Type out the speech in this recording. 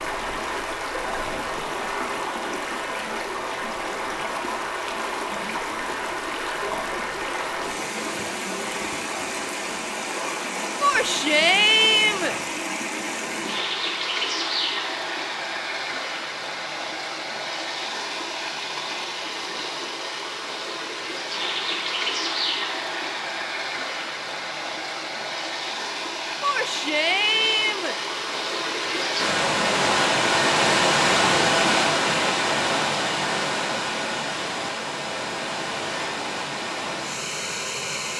For shame! For shame!